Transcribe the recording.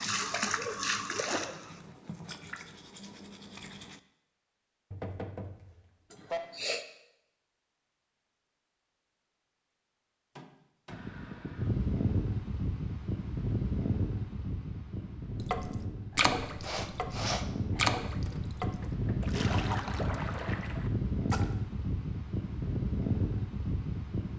(no speech)